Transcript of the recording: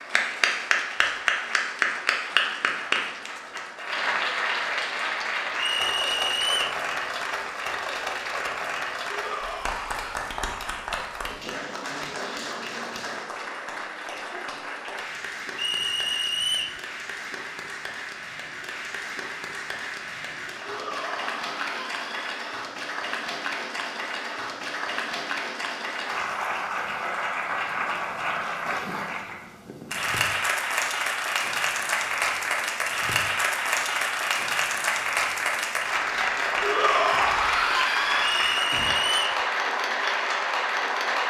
(no speech)